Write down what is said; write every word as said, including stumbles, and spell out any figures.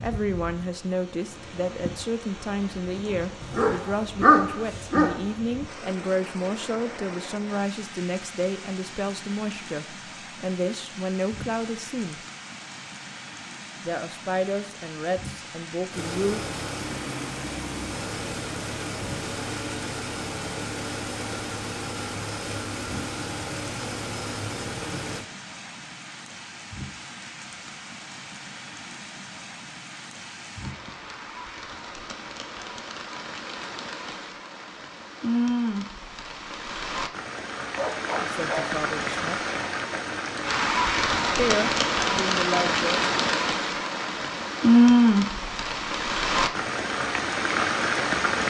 Everyone has noticed that at certain times in the year, the grass becomes wet in the evening and grows more so till the sun rises the next day and dispels the moisture, and this when no cloud is seen. There are spiders and rats and bulky beetles, Mm. said the father of Snap. Here, being the loud voice. Mm.